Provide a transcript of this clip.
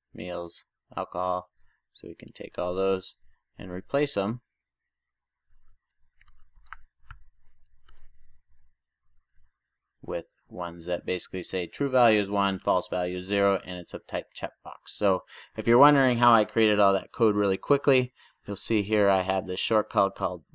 meals, alcohol. So we can take all those and replace them with ones that basically say true value is 1, false value is 0, and it's of type checkbox. So if you're wondering how I created all that code really quickly, you'll see here I have this shortcut called